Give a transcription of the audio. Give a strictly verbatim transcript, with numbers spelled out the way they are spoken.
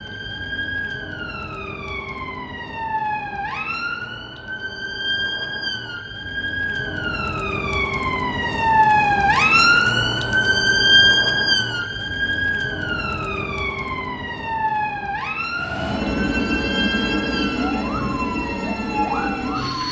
(no speech)